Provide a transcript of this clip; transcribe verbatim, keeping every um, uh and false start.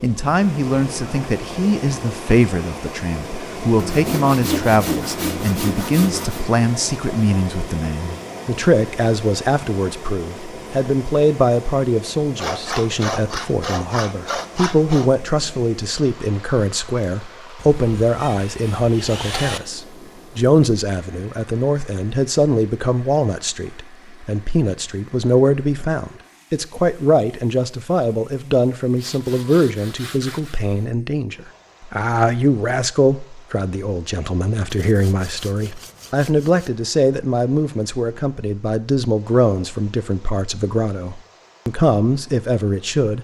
In time, he learns to think that he is the favorite of the tramp, who will take him on his travels, and he begins to plan secret meetings with the man. The trick, as was afterwards proved, had been played by a party of soldiers stationed at the fort in the harbor. People who went trustfully to sleep in Currant Square opened their eyes in Honeysuckle Terrace. Jones's Avenue at the north end had suddenly become Walnut Street, and Peanut Street was nowhere to be found. It's quite right and justifiable if done from a simple aversion to physical pain and danger. "Ah, you rascal!" cried the old gentleman after hearing my story. I have neglected to say that my movements were accompanied by dismal groans from different parts of the grotto. Comes, if ever it should,